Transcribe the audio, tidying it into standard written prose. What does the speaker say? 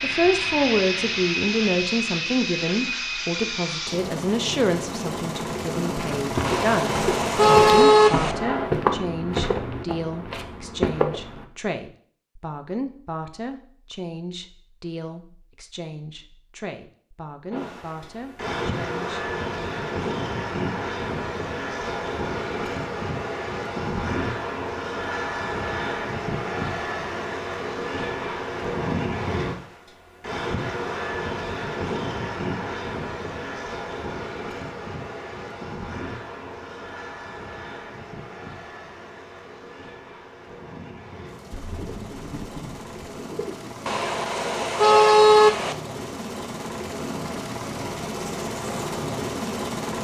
The first 4 words agree in denoting something given or deposited as an assurance of something to be given, paid, or done. Barter, change, deal, exchange, trade. Bargain, barter, change, deal, exchange, trade. Bargain, barter, change.